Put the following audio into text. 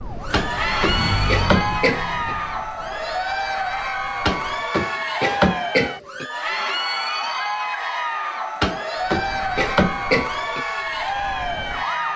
(no speech)